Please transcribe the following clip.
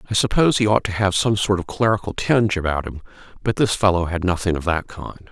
I suppose he ought to have some sort of clerical tinge about him, but this fellow had nothing of that kind.